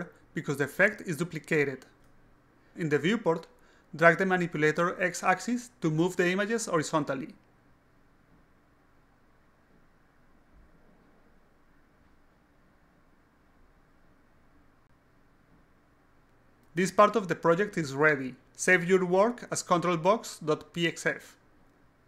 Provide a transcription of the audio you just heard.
because the effect is duplicated. In the viewport, drag the manipulator x-axis to move the images horizontally. This part of the project is ready. Save your work as controlbox.pxf.